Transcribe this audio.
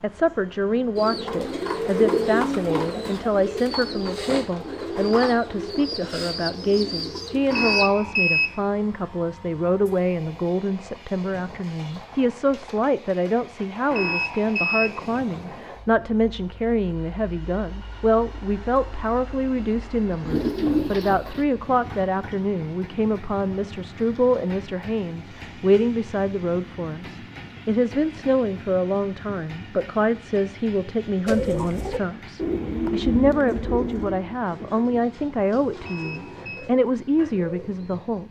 At supper, Jerrine watched it, as if fascinated, until I sent her from the table and went out to speak to her about gazing. She and her Wallace made a fine couple as they rode away in the golden September afternoon. He is so slight that I don't see how he will stand the hard climbing, not to mention carrying the heavy gun. Well, we felt powerfully reduced in numbers, but about 3 o'clock that afternoon we came upon Mr. Struble and Mr. Haynes waiting beside the road for us. It has been snowing for a long time, but Clyde says he will take me hunting when it stops. I should never have told you what I have, only I think I owe it to you, and it was easier because of the Holt.